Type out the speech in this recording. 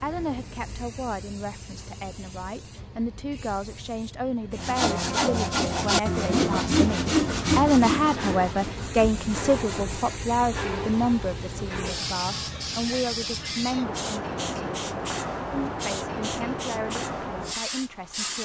Eleanor had kept her word in reference to Edna Wright, and the two girls exchanged only the barest civilities whenever they chanced to meet. Eleanor had, however, gained considerable popularity with a number of the senior class, and wielded a tremendous influence. Her face had been temporarily replaced by interest and